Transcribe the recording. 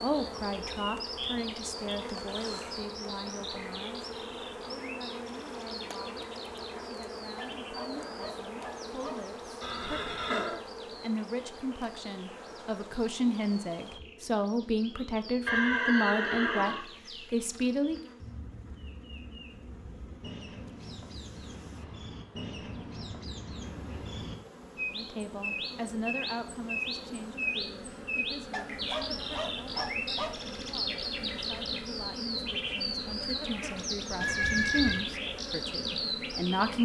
Oh, cried Trot, turning to stare at the boy with big, wide-open eyes. And the rich complexion of a Cochin hen's egg. So, being protected from the mud and wet, they speedily the table. As another outcome of this change of food, the visitor the Latin inscriptions on 15th century brasses and tombs, and knocking